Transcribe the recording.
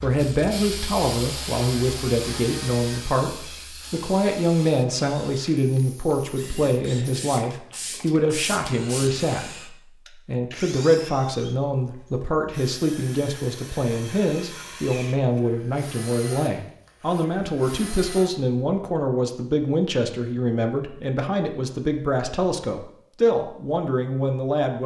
or had bent his collar while he whispered at the gate, knowing the part. The quiet young man silently seated in the porch would play in his life. He would have shot him where he sat. And could the Red Fox have known the part his sleeping guest was to play in his, the old man would have knifed him where he lay. On the mantel were 2 pistols, and in one corner was the big Winchester, he remembered, and behind it was the big brass telescope. Still, wondering when the lad would